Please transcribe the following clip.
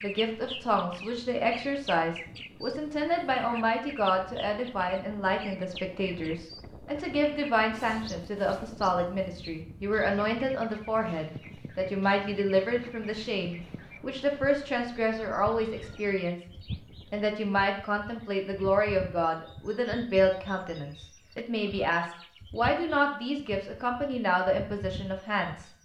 The gift of tongues which they exercised was intended by Almighty God to edify and enlighten the spectators, and to give divine sanction to the apostolic ministry. You were anointed on the forehead, that you might be delivered from the shame which the first transgressor always experienced, and that you might contemplate the glory of God with an unveiled countenance. It may be asked, why do not these gifts accompany now the imposition of hands?